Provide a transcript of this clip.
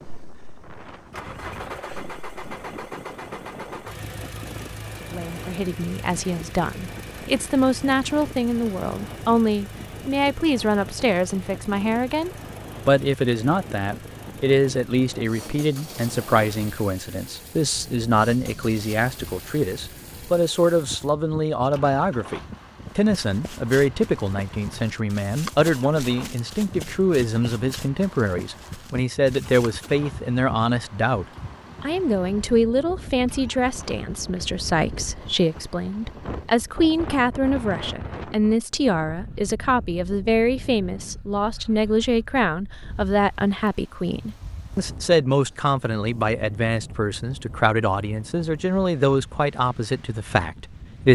Blame for hitting me as he has done. It's the most natural thing in the world. Only, may I please run upstairs and fix my hair again? But if it is not that, it is at least a repeated and surprising coincidence. This is not an ecclesiastical treatise, but a sort of slovenly autobiography. Tennyson, a very typical 19th century man, uttered one of the instinctive truisms of his contemporaries when he said that there was faith in their honest doubt. I am going to a little fancy dress dance, Mr. Sykes, she explained, as Queen Catherine of Russia, and this tiara is a copy of the very famous lost negligee crown of that unhappy queen. This is said most confidently by advanced persons to crowded audiences, or generally those quite opposite to the fact.